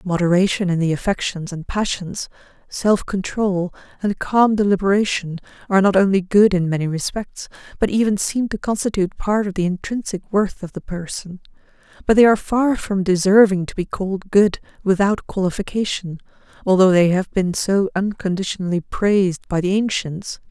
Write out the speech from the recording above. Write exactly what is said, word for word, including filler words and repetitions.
Moderation in the affections and passions, self-control, and calm deliberation are not only good in many respects, but even seem to constitute part of the intrinsic worth of the person. But they are far from deserving to be called good without qualification, although they have been so unconditionally praised by the ancients.